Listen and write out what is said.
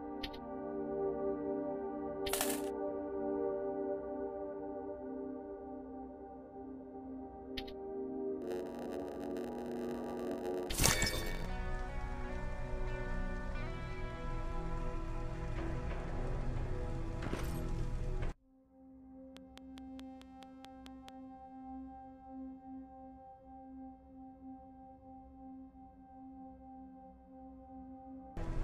(no speech)